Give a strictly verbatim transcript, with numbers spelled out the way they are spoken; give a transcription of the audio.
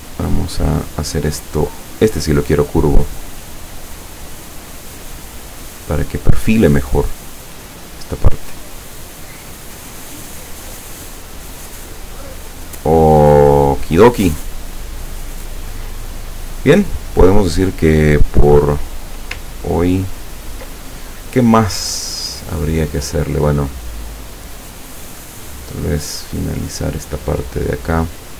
Vamos a hacer esto. Este sí lo quiero curvo, para que perfile mejor esta parte. Okidoki. Bien, podemos decir que por hoy, ¿qué más habría que hacerle? Bueno, tal vez finalizar esta parte de acá.